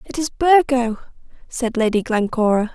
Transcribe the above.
"It is Burgo," said Lady Glencora.